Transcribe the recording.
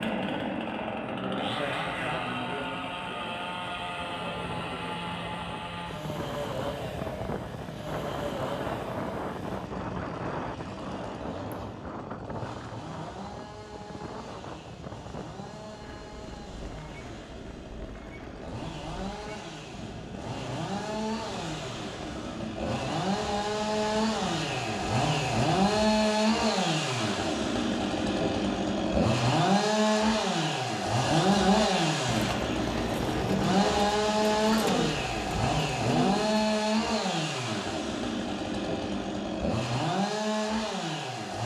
(no speech)